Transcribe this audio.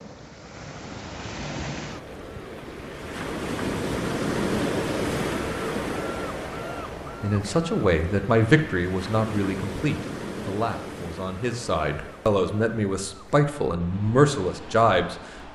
and in such a way that my victory was not really complete. The laugh was on his side. Fellows met me with spiteful and merciless jibes,